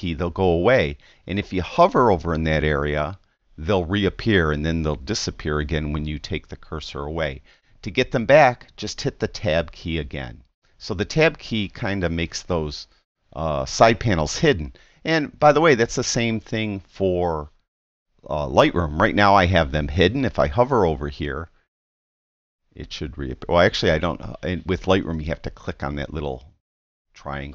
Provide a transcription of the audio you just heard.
key, they'll go away. And if you hover over in that area, they'll reappear and then they'll disappear again when you take the cursor away. To get them back, just hit the Tab key again. So the Tab key kind of makes those side panels hidden. And by the way, that's the same thing for Lightroom. Right now I have them hidden. If I hover over here, it should reappear. Well, actually I don't. With Lightroom you have to click on that little triangle.